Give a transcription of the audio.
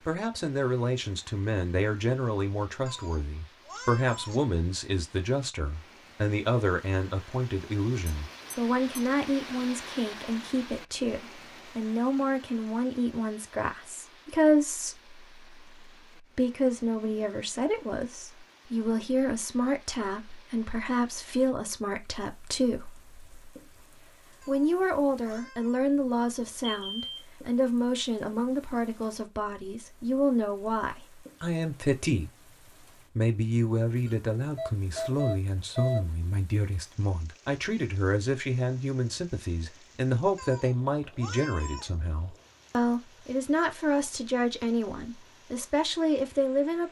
Perhaps in their relations to men they are generally more trustworthy. Perhaps woman's is the juster, and the other an appointed illusion. For one cannot eat one's cake and keep it too, and no more can one eat one's grass. Because nobody ever said it was. You will hear a smart tap, and perhaps feel a smart tap too. When you are older and learn the laws of sound and of motion among the particles of bodies, you will know why. I am petite. Maybe you will read it aloud to me slowly and solemnly, my dearest Maud. I treated her as if she had human sympathies, in the hope that they might be generated somehow. Well, it is not for us to judge anyone, especially if they live in a